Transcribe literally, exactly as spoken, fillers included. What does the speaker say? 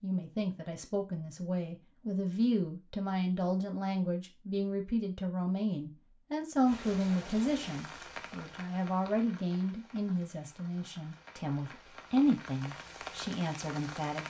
You may think that I spoke in this way with a view to my indulgent language being repeated to Romayne, and so improving the position which I have already gained in his estimation." "Tim, with anything," she answered emphatically.